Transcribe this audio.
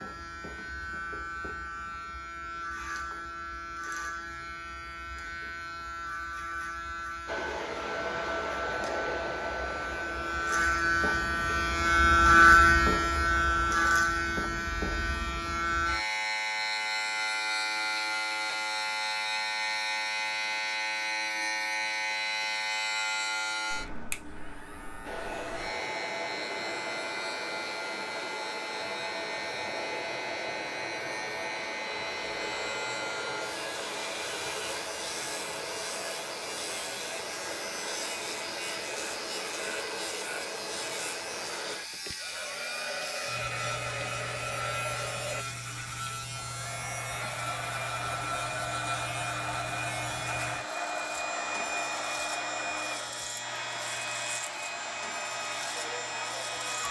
(no speech)